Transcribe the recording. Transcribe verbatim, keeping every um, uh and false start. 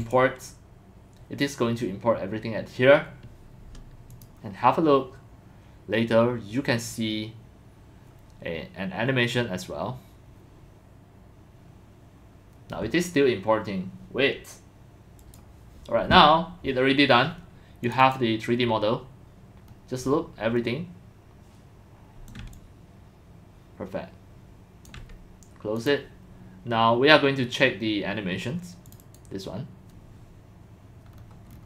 imports, it is going to import everything at here. And have a look. Later, you can see a, an animation as well. Now it is still importing. Wait. Alright, now it's already done. You have the three D model. Just look, everything. Perfect. Close it. Now we are going to check the animations. This one.